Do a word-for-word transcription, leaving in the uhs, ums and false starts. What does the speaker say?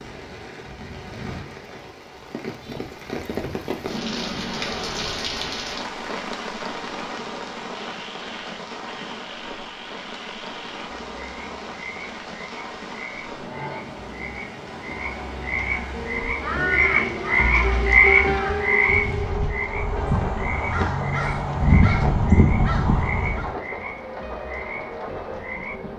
(no speech)